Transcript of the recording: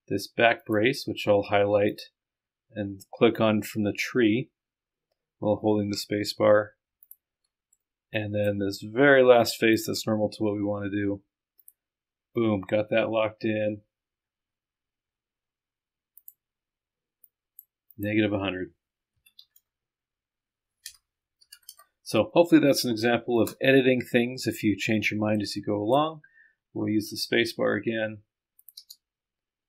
this back brace, which I'll highlight and click on from the tree while holding the spacebar. And then this very last face that's normal to what we want to do. Boom, got that locked in. -100. So hopefully that's an example of editing things if you change your mind as you go along. We'll use the spacebar again.